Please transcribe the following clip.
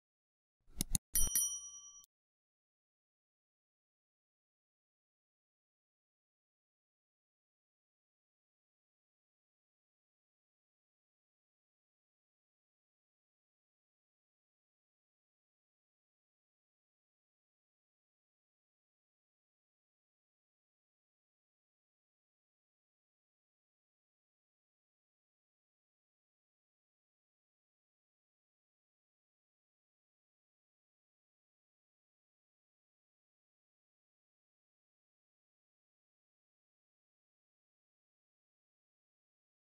(no speech)